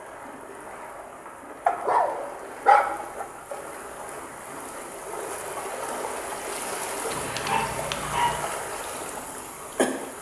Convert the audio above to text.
(no speech)